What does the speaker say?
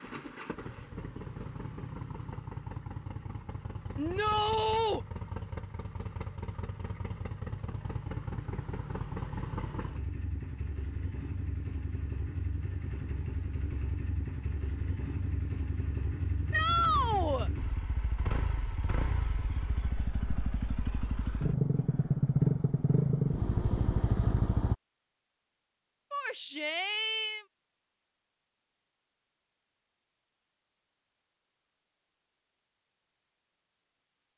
No! No! For shame!